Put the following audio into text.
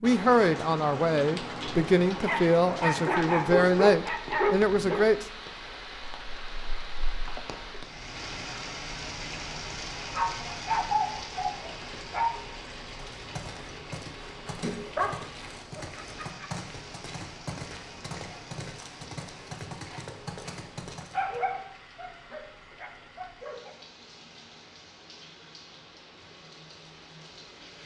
We hurried on our way, beginning to feel as if we were very late, and it was a great...